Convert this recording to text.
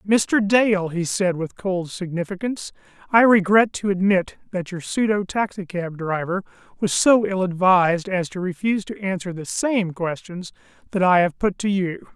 "Mr. Dale," he said with cold significance, "I regret to admit that your pseudo-taxicab driver was so ill-advised as to refuse to answer the same questions that I have put to you."